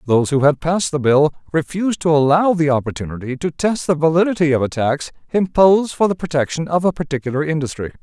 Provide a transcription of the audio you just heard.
Those who had passed the bill refused to allow the opportunity to test the validity of a tax imposed for the protection of a particular industry.